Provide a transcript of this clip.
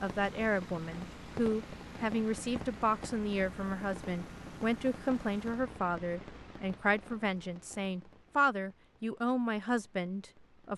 of that Arab woman, who, having received a box on the ear from her husband, went to complain to her father, and cried for vengeance, saying, "Father, you owe my husband a